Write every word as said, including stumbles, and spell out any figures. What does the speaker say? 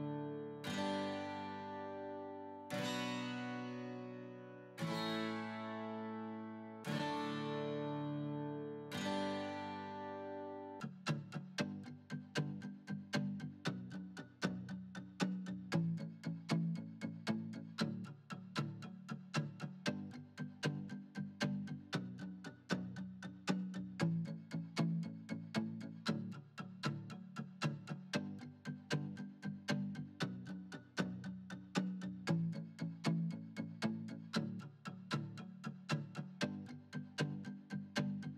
(no speech)